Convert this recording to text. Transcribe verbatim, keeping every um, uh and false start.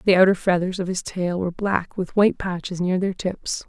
The outer feathers of his tail were black with white patches near their tips.